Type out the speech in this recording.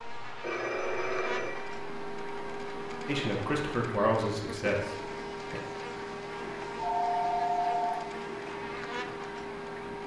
Agent of Christopher Quarles' success.